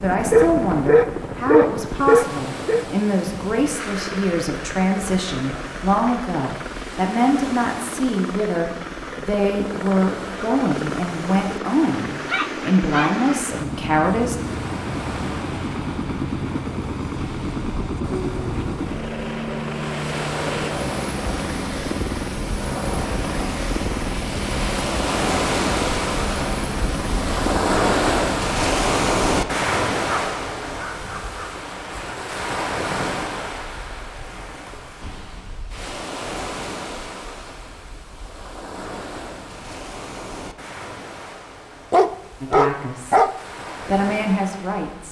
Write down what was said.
But I still wonder how it was possible in those graceless years of transition long ago that men did not see whither they were going and went on in blindness and cowardice. That a man has rights